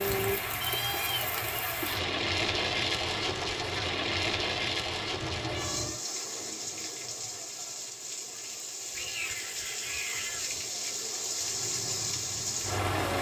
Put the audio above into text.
(no speech)